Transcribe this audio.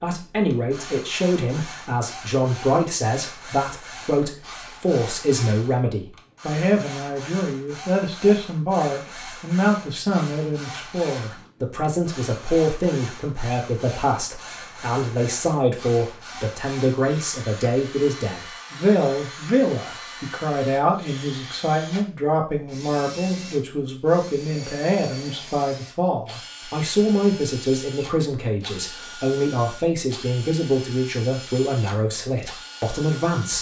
At any rate, it showed him, as John Bright says, that, quote, force is no remedy. By heaven, I adjure you, let us disembark and mount the summit and explore. The present was a poor thing compared with the past, and they sighed for the tender grace of a day that is dead. Villa, he cried out in his excitement, dropping the marble, which was broken into atoms by the fall. I saw my visitors in the prison cages, only our faces being visible to each other through a narrow slit. What an advance!